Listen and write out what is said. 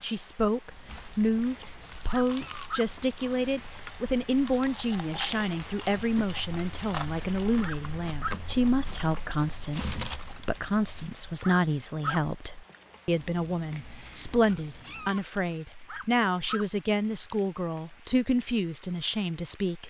She spoke, moved, posed, gesticulated, with an inborn genius shining through every motion and tone like an illuminating lamp. She must help Constance, but Constance was not easily helped. She had been a woman, splendid, unafraid. Now she was again the schoolgirl, too confused and ashamed to speak.